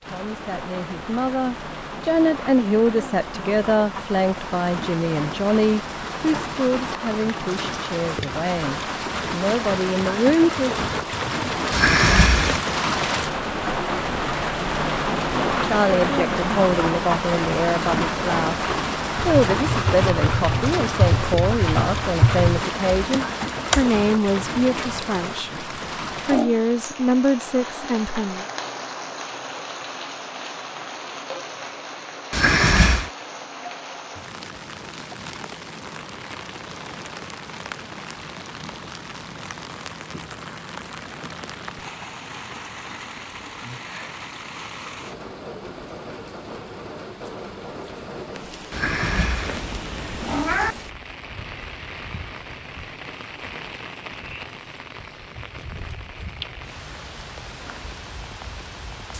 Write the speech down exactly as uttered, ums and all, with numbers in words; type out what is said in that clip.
Tom sat near his mother. Janet and Hilda sat together, flanked by Jimmy and Johnny, who stood, having pushed chairs away. Nobody in the room could Charlie objected, holding the bottle in the air above his glass. "Hilda, this is better than coffee or Saint Paul," he remarked on a famous occasion. Her name was Beatrice French. Her years numbered six and twenty.